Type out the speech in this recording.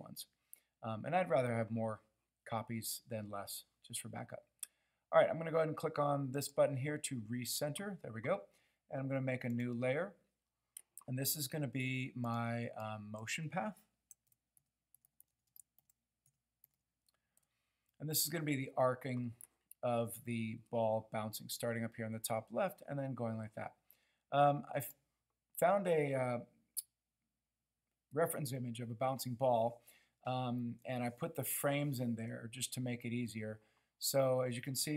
ones. And I'd rather have more copies than less, just for backup. All right, I'm going to go ahead and click on this button here to recenter. There we go. And I'm going to make a new layer. And this is going to be my motion path. And this is going to be the arcing of the ball bouncing, starting up here on the top left and then going like that. I found a reference image of a bouncing ball, and I put the frames in there just to make it easier. So as you can see,